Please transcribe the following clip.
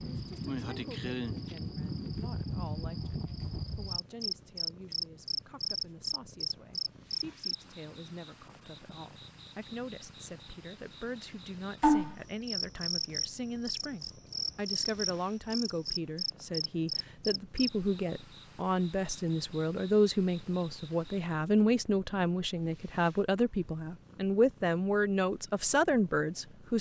It's just a Oh, hat die trifle Grillen. different than Ren, but not at all like Jenny. For while Jenny's tail usually is cocked up in the sauciest way, Seep Seep's tail is never cocked up at all. "I've noticed," said Peter, "that birds who do not sing at any other time of year sing in the spring." "I discovered a long time ago, Peter," said he, "that the people who get on best in this world are those who make the most of what they have and waste no time wishing they could have what other people have." And with them were notes of southern birds, whose